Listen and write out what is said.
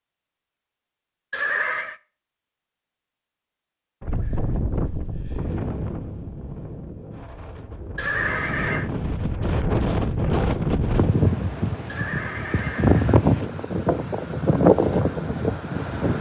(no speech)